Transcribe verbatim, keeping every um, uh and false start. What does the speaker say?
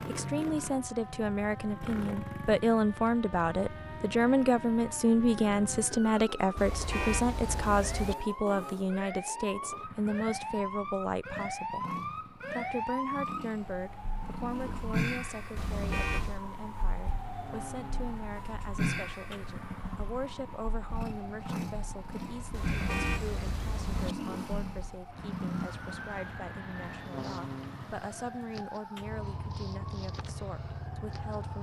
Extremely sensitive to American opinion, but ill-informed about it, the German government soon began systematic efforts to present its cause to the people of the United States in the most favorable light possible. Doctor Bernhard Nürnberg, the former colonial secretary of the German Empire, was sent to America as a special agent. A warship overhauling a merchant vessel could easily keep its crew and passengers on board for safekeeping as prescribed by international law, but a submarine ordinarily could do nothing of the sort, withheld from